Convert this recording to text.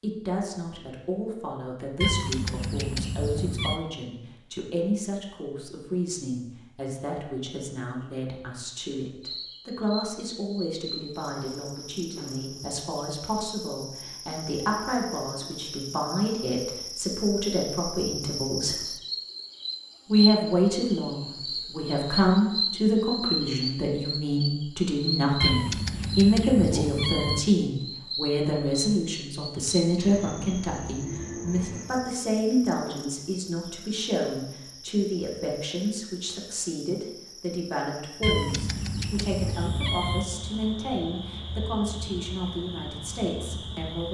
It does not at all follow that this group of forms owes its origin to any such course of reasoning as that which has now led us to it. The glass is always to be divided longitudinally as far as possible, and the upright bars which divide it supported at proper intervals. We have waited long. We have come to the conclusion that you mean to do nothing. In the Committee of 13, where the resolutions of the Senator from Kentucky, but the same indulgence is not to be shown to the affections which succeeded the developed forms, who take an oath of office to maintain the Constitution of the United States.